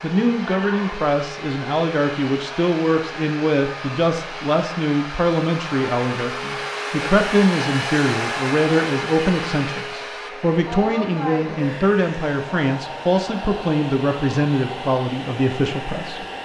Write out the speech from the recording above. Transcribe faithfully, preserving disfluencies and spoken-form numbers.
The new governing press is an oligarchy which still works in with the just less new parliamentary oligarchy, who crept in as inferiors, or rather as open eccentrics. For Victorian England and Third Empire France falsely proclaimed the representative quality of the official press.